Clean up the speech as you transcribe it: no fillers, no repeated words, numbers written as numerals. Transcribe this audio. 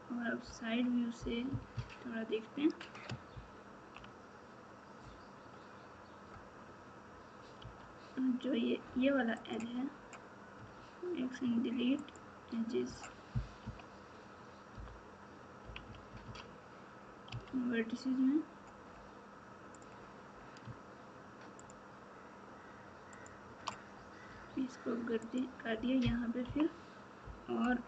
और अब side view से थोड़ा देखते हैं। जो ये वाला एज है, एक्शन डिलीट एजेस, वर्टिसेस में इसको कर दिया यहाँ पे फिर, और